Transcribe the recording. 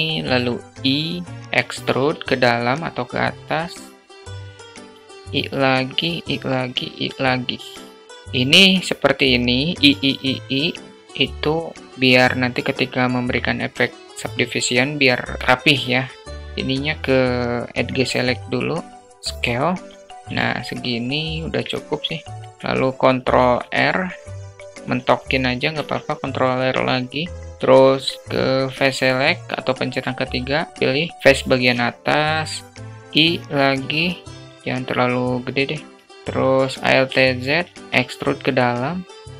lalu I extrude ke dalam atau ke atas, I lagi. Ini seperti ini, I itu biar nanti ketika memberikan efek subdivision biar rapih ya. Ininya ke edge select dulu, scale. Nah segini udah cukup sih. Lalu Ctrl R, mentokin aja nggak apa-apa, Ctrl R lagi. Terus ke face select atau pencet angka 3, pilih face bagian atas, I lagi, jangan terlalu gede deh. Terus Alt Z, extrude ke dalam,